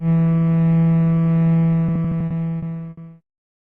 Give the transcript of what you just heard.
(no speech)